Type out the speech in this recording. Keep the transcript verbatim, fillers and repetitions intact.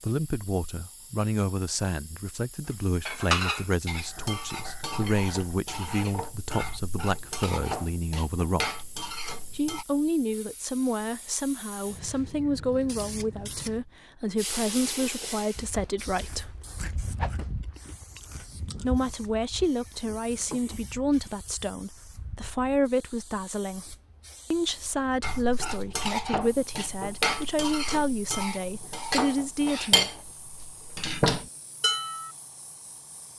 The limpid water running over the sand reflected the bluish flame of the resinous torches, the rays of which revealed the tops of the black firs leaning over the rock. Jean only knew that somewhere, somehow, something was going wrong without her, and her presence was required to set it right. No matter where she looked, her eyes seemed to be drawn to that stone. The fire of it was dazzling. Strange, sad love story connected with it, he said, which I will tell you someday, but it is dear to me.